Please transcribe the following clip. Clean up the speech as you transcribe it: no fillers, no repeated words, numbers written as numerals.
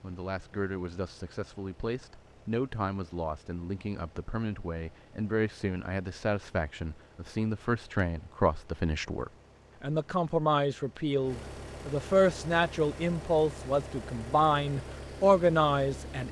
When the last girder was thus successfully placed, no time was lost in linking up the permanent way, and very soon I had the satisfaction of seeing the first train cross the finished work. And the compromise repealed, the first natural impulse was to combine, organize, and